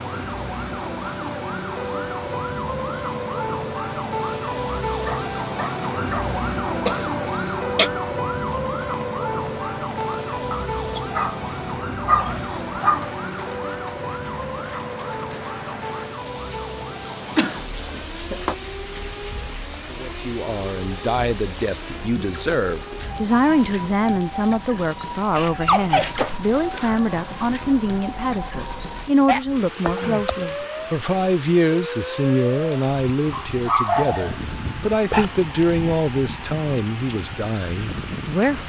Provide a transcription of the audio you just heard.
You are and die the death you deserve. Desiring to examine some of the work far overhead, Billy clambered up on a convenient pedestal in order to look more closely. For 5 years the Signor and I lived here together, but I think that during all this time he was dying. Work